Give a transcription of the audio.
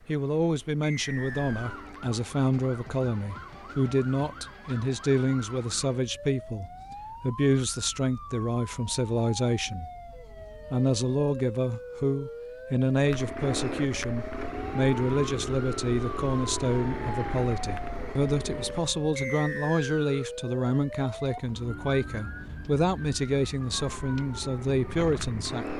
He will always be mentioned with honour as a founder of a colony who did not, in his dealings with a savage people, abuse the strength derived from civilization, and as a lawgiver who, in an age of persecution, made religious liberty the cornerstone of a polity. But that it was possible to grant large relief to the Roman Catholic and to the Quaker without mitigating the sufferings of the Puritan sect